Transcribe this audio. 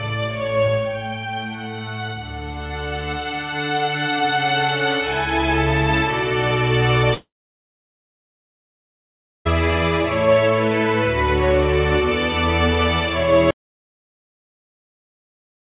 (no speech)